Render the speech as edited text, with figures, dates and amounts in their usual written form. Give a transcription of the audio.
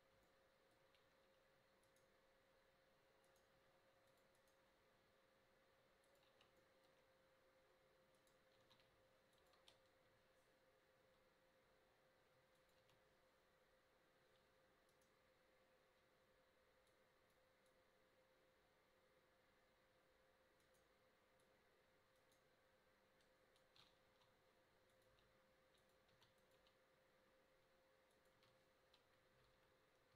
(no speech)